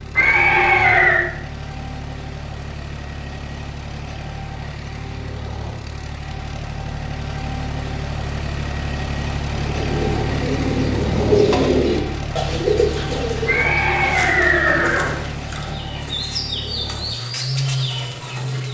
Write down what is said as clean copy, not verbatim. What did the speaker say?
(no speech)